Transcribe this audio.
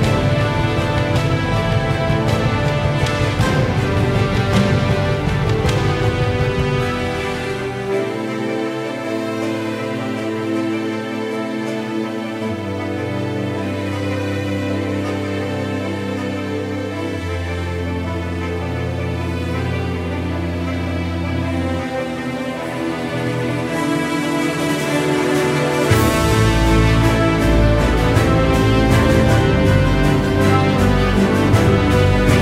(no speech)